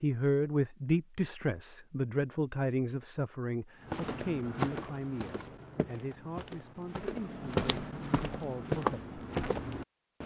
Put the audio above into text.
He heard with deep distress the dreadful tidings of suffering that came from the Crimea, and his heart responded instantly to the call for help.